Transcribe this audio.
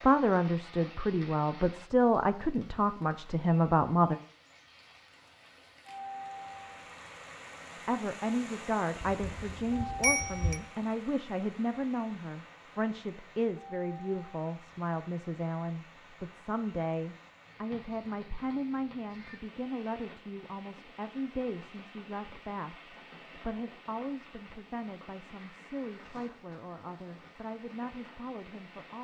Father understood pretty well, but still I couldn't talk much to him about Mother. Ever any regard either for James or for me, and I wish I had never known her. Friendship is very beautiful, smiled Mrs. Allen, but someday... I have had my pen in my hand to begin a letter to you almost every day since you left Bath, but have always been prevented by some silly trifler or other, but I would not have followed him for all